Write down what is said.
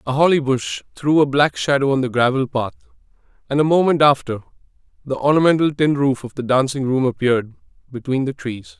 A holly bush threw a black shadow on the gravel path, and a moment after, the ornamental tin roof of the dancing room appeared between the trees.